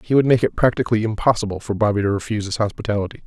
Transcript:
he would make it practically impossible for Bobby to refuse his hospitality.